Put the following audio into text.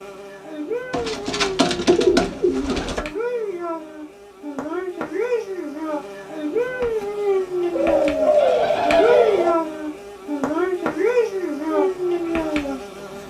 (no speech)